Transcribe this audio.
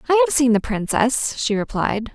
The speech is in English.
"I have seen the princess," she replied.